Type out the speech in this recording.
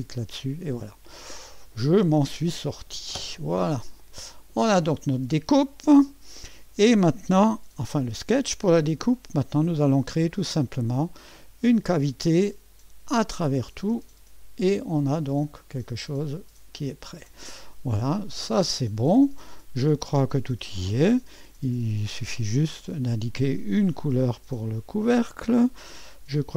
clique là-dessus et voilà. Je m'en suis sorti. Voilà. On a donc notre découpe. Et maintenant, enfin le sketch pour la découpe, maintenant nous allons créer tout simplement une cavité à travers tout et on a donc quelque chose qui est prêt. Voilà, ça c'est bon, je crois que tout y est. Il suffit juste d'indiquer une couleur pour le couvercle. Je crois